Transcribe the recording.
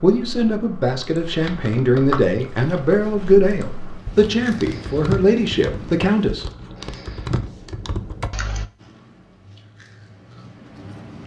Will you send up a basket of champagne during the day and a barrel of good ale? The champy for her ladyship, the Countess.